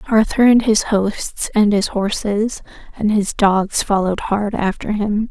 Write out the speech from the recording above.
Arthur and his hosts and his horses and his dogs followed hard after him.